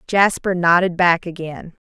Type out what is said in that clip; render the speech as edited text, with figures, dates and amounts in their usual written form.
Jasper nodded back again.